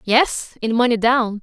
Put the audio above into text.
Yes, in Money Down.